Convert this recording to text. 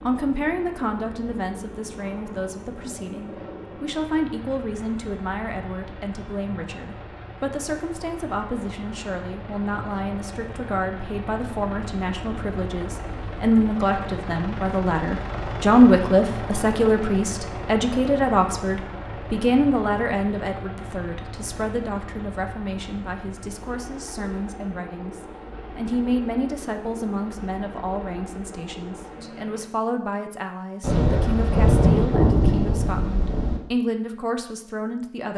On comparing the conduct and events of this reign with those of the preceding, we shall find equal reason to admire Edward and to blame Richard. But the circumstance of opposition surely will not lie in the strict regard paid by the former to national privileges, and the neglect of them by the latter. John Wycliffe, a secular priest, educated at Oxford, began in the latter end of Edward III to spread the doctrine of Reformation by his discourses, sermons, and writings, and he made many disciples amongst men of all ranks and stations, and was followed by its allies, the King of Castile and the King of Scotland. England, of course, was thrown into the other